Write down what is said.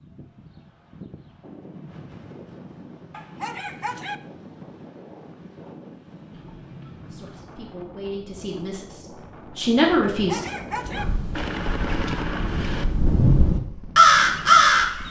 Sorts of people waiting to see the missus. She never refused.